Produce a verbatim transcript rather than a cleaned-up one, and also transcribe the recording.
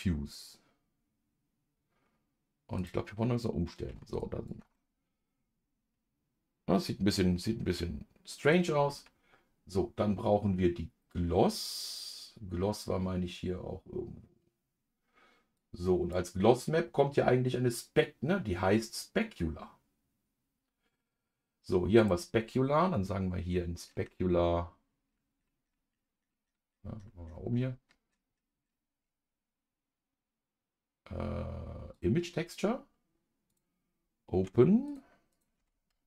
Fuse. Und ich glaube, wir wollen das noch umstellen. So, dann. Das sieht ein bisschen, sieht ein bisschen strange aus. So, dann brauchen wir die Gloss. Gloss war, meine ich, hier auch irgendwo. So, und als Gloss Map kommt ja eigentlich eine Spec, ne? Die heißt Specular. So, hier haben wir Specular. Dann sagen wir hier in Specular. Ja, mal oben hier. Äh, Image Texture. Open.